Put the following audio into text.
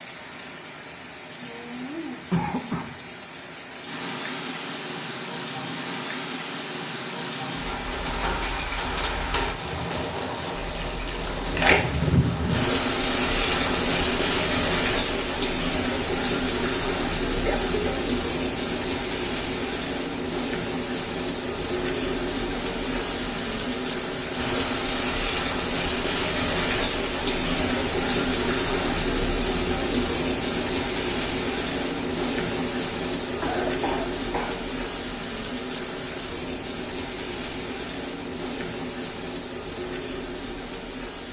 (no speech)